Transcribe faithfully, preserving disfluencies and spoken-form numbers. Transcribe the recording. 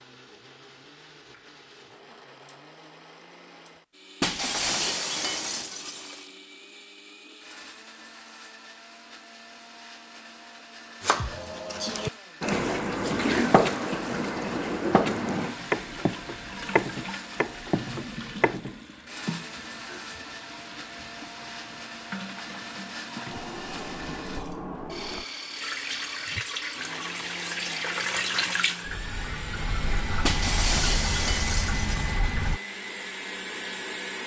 (no speech)